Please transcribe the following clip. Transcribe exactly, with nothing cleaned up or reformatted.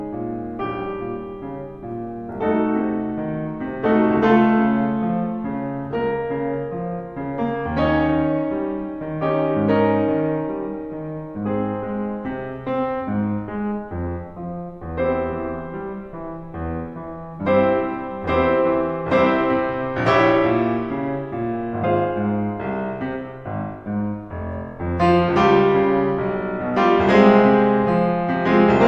(no speech)